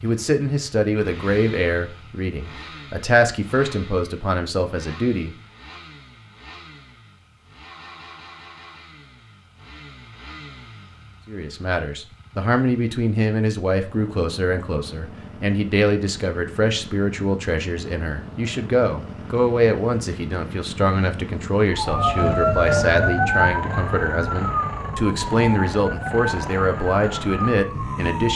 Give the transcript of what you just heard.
He would sit in his study with a grave air, reading, a task he first imposed upon himself as a duty. Serious matters. The harmony between him and his wife grew closer and closer, and he daily discovered fresh spiritual treasures in her. "You should go. Go away at once if you don't feel strong enough to control yourself," she would reply sadly, trying to comfort her husband. To explain the resultant forces, they were obliged to admit, in addition